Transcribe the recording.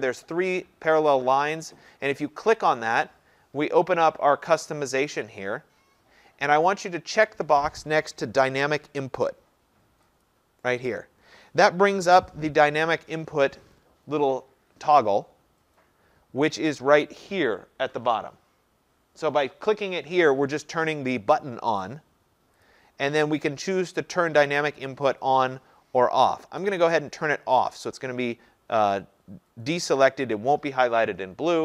There's 3 parallel lines, and if you click on that, we open up our customization here, and I want you to check the box next to dynamic input right here. That brings up the dynamic input little toggle, which is right here at the bottom. So by clicking it here, we're just turning the button on, and then we can choose to turn dynamic input on or off. I'm going to go ahead and turn it off, so it's going to be deselected. It won't be highlighted in blue.